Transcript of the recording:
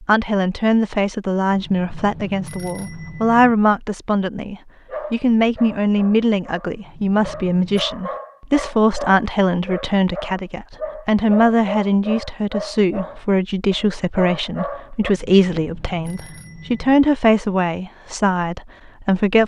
Aunt Helen turned the face of the large mirror flat against the wall, while I remarked despondently, "You can make me only middling ugly. You must be a magician." This forced Aunt Helen to return to Caddagat, and her mother had induced her to sue for a judicial separation, which was easily obtained. She turned her face away, sighed, and forgetful